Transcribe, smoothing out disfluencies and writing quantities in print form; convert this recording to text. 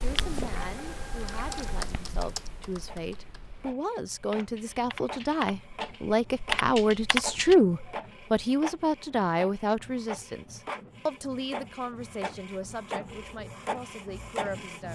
There's a man who had resigned himself to his fate, who was going to the scaffold to die. Like a coward, it is true, but he was about to die without resistance. To lead the conversation to a subject which might possibly clear up his doubt.